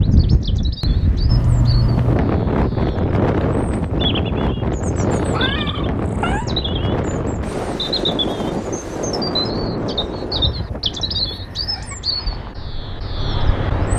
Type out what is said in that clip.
(no speech)